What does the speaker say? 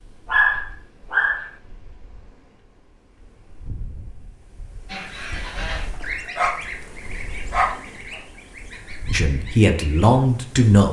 He had longed to know.